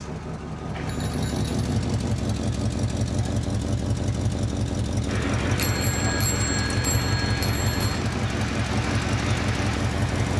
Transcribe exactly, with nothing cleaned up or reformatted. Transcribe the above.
(no speech)